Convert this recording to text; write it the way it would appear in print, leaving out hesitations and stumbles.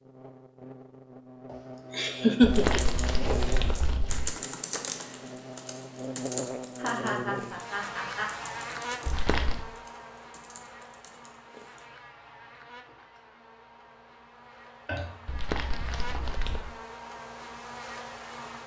(no speech)